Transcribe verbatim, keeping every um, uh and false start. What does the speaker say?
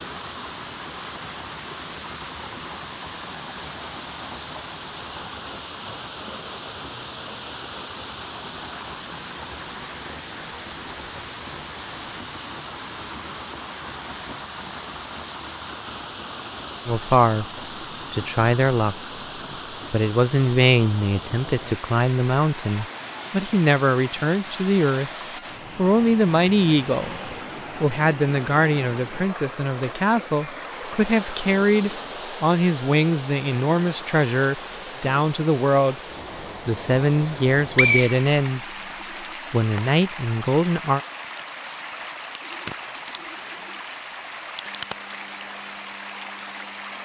far to try their luck, but it was in vain they attempted to climb the mountain. But he never returned to the earth, for only the mighty eagle, who had been the guardian of the princess and of the castle, could have carried on his wings the enormous treasure down to the world. The seven years would be at an end when the knight in golden armor